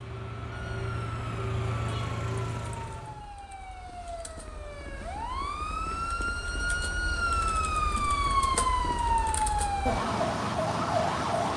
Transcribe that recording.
(no speech)